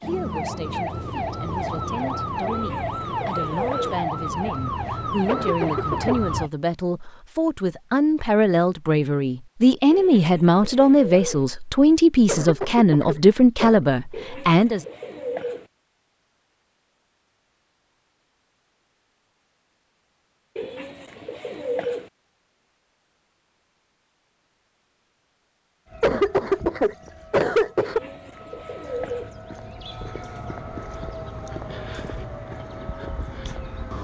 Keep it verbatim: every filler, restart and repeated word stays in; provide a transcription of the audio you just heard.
Cleo was stationed at the fleet and his lieutenant, Dominique, and a large band of his men, who, during the continuance of the battle, fought with unparalleled bravery. The enemy had mounted on their vessels twenty pieces of cannon of different caliber, and as